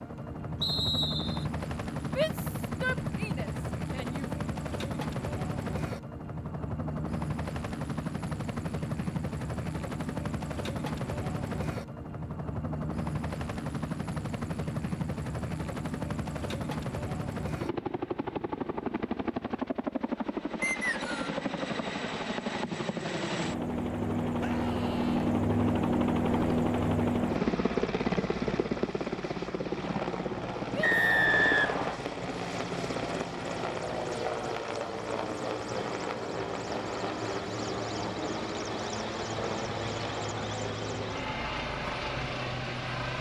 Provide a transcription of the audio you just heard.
Mr. Penis, can you...